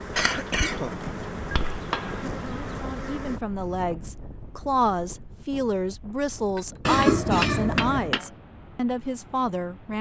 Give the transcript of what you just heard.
Even from the legs, claws, feelers, bristles, eye stalks, and eyes, and of his father